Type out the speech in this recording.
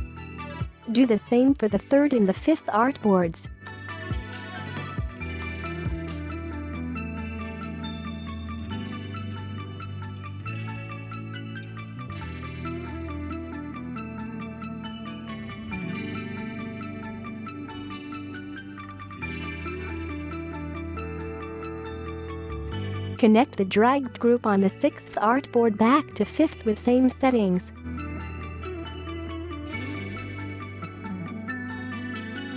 Do the same for the third and the fifth artboards. Connect the dragged group on the 6th artboard back to 5th with same settings.